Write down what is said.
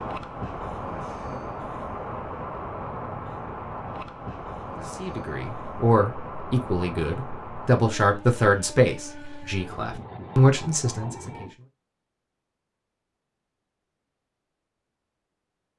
C degree, or equally good, double sharp the third space, G clef, in which insistence is occasionally